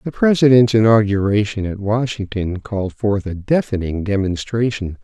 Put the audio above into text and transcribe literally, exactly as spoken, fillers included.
The president's inauguration at Washington called forth a deafening demonstration